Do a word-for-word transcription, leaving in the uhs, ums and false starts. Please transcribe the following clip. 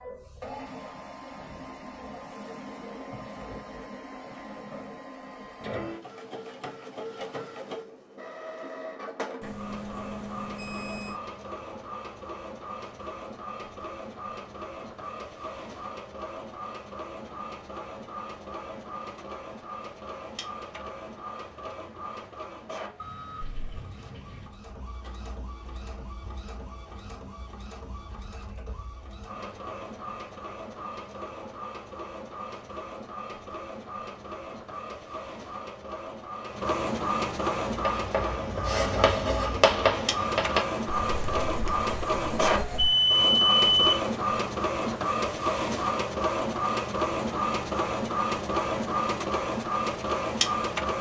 (no speech)